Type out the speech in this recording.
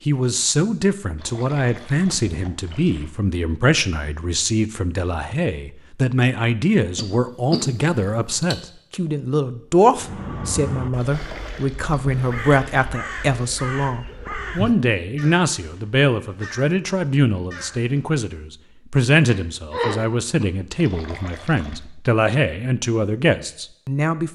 He was so different to what I had fancied him to be from the impression I had received from De la Haye that my ideas were altogether upset. "Cute little dwarf," said my mother, recovering her breath after ever so long. One day, Ignacio, the bailiff of the dreaded tribunal of the State Inquisitors, presented himself as I was sitting at table with my friends, De la Haye and 2 other guests. "Now